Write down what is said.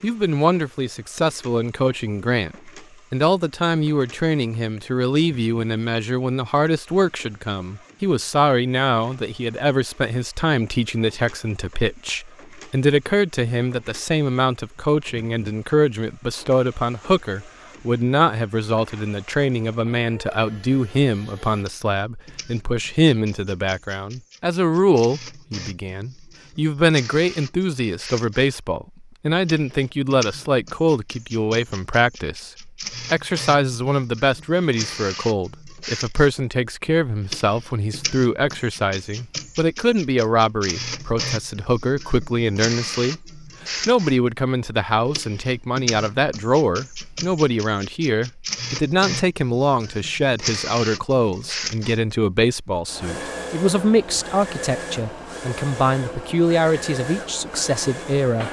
You've been wonderfully successful in coaching Grant, and all the time you were training him to relieve you in a measure when the hardest work should come. He was sorry now that he had ever spent his time teaching the Texan to pitch, and it occurred to him that the same amount of coaching and encouragement bestowed upon Hooker would not have resulted in the training of a man to outdo him upon the slab and push him into the background. "As a rule," he began, "you've been a great enthusiast over baseball, and I didn't think you'd let a slight cold keep you away from practice. Exercise is one of the best remedies for a cold, if a person takes care of himself when he's through exercising." "But it couldn't be a robbery," protested Hooker quickly and earnestly. "Nobody would come into the house and take money out of that drawer. Nobody around here." It did not take him long to shed his outer clothes and get into a baseball suit. It was of mixed architecture and combined the peculiarities of each successive era.